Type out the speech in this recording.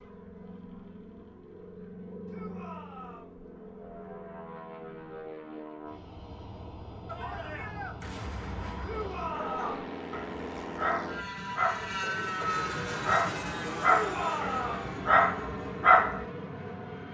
(no speech)